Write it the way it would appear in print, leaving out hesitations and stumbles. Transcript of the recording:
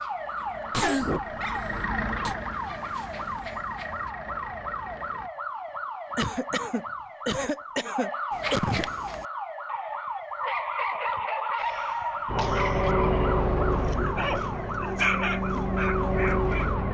(no speech)